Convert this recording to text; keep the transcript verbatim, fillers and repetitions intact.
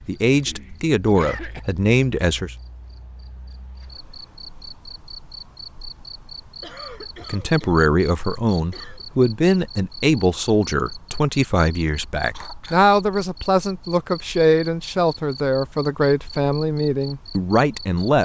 the aged Theodora had named as her contemporary of her own, who had been an able soldier twenty-five years back. Now there was a pleasant look of shade and shelter there for the great family meeting. Right and left